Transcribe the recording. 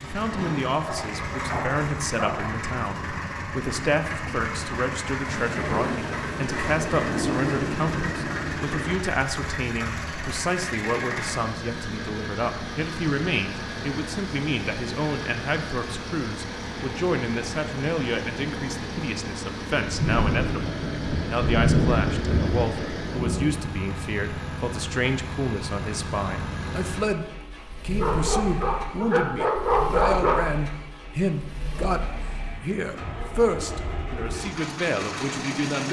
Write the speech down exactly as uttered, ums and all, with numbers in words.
We found him in the offices which the Baron had set up in the town, with a staff of clerks to register the treasure brought in, and to cast up the surrendered accountants, with a view to ascertaining precisely what were the sums yet to be delivered up. Yet if he remained, it would simply mean that his own and Hagthorpe's crews would join in the Saturnalia and increase the hideousness of events now inevitable. Now the eyes clashed, and the wolf, who was used to being feared, felt a strange coolness on his spine. I fled. Kane pursued, wounded me, but I outran him, got here first. There is a secret veil of which we do not know.